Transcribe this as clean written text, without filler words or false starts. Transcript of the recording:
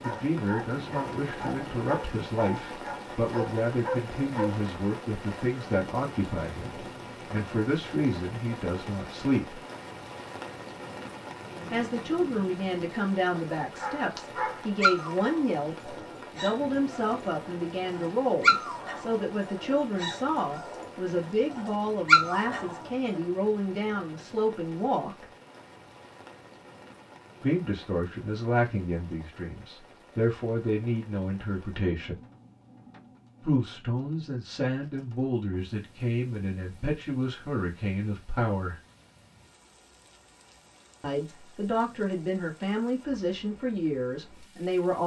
The dreamer does not wish to interrupt his life, but would rather continue his work with the things that occupy him, and for this reason he does not sleep. As the children began to come down the back steps, he gave one yelp, doubled himself up, and began to roll, so that what the children saw was a big ball of molasses candy rolling down the sloping walk. Dream distortion is lacking in these dreams, therefore they need no interpretation. Through stones and sand and boulders it came in an impetuous hurricane of power. The doctor had been her family physician for years, and they were all